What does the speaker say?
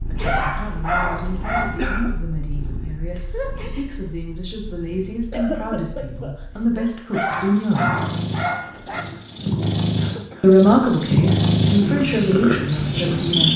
In the medieval period, speaks of the English as the laziest and proudest people and the best cooks in Europe. A remarkable case in the French Revolution of 1700.